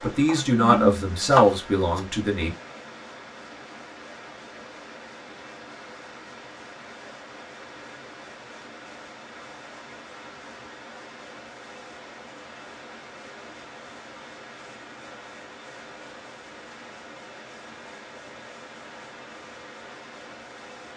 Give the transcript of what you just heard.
but these do not of themselves belong to the nature.